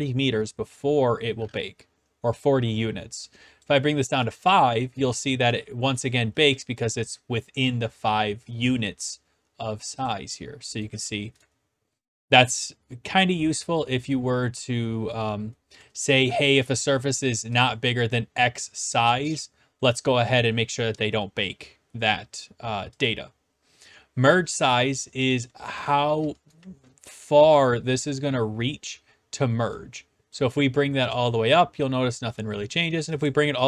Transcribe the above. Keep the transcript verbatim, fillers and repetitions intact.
meters before it will bake, or forty units. If I bring this down to five, you'll see that it once again bakes because it's within the five units of size here. So you can see that's kind of useful if you were to um, say, hey, if a surface is not bigger than X size, let's go ahead and make sure that they don't bake that uh, data. Merge size is how far this is going to reach to merge. So if we bring that all the way up, you'll notice nothing really changes. And if we bring it all